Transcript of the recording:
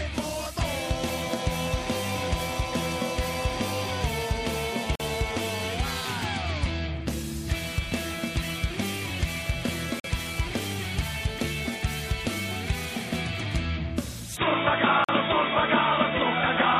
(no speech)